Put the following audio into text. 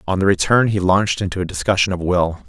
On the return, he launched into a discussion of Will,